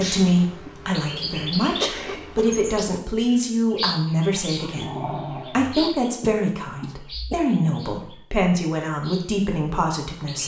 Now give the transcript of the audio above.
said to me, "I like you very much, but if it doesn't please you, I'll never say it again." I think that's very kind, very noble, Pansy went on with deepening positiveness.